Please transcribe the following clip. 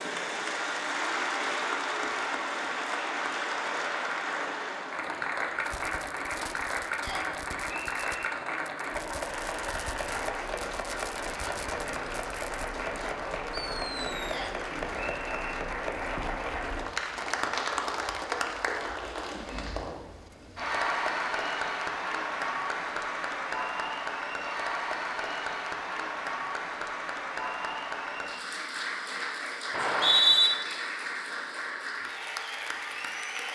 (no speech)